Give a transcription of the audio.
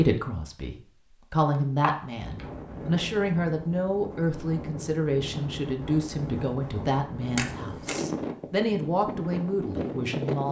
hated Crosbie, calling him that man, and assuring her that no earthly consideration should induce him to go into that man's house. Then he had walked away moodily, wishing him all